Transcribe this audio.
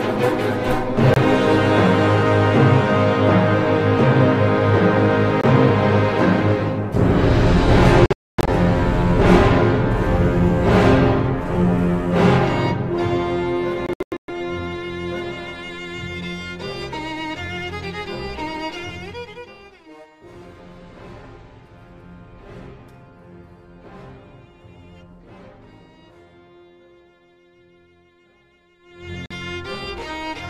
(no speech)